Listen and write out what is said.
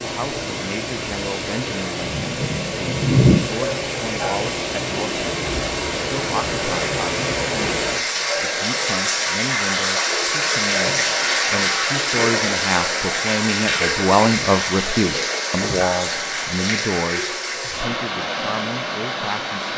the house of Major General Benjamin Lincoln, the Fort Cornwallis at Yorktown, still occupied by the Virginians, its deep tents, many windows, 2 chimneys, and its 2 stories and a half, proclaiming it a dwelling of repute. On the walls and in the doors, painted with charming, old-fashioned